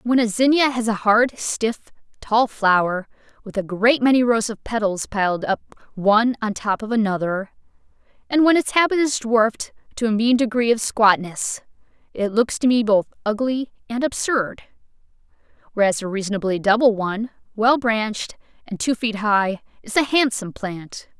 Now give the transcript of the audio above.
When a zinnia has a hard, stiff, tall flower with a great many rows of petals piled up one on top of another, and when its habit is dwarfed to a mean degree of squatness, it looks to me both ugly and absurd. Whereas a reasonably double one, well-branched, and 2 feet high, is a handsome plant.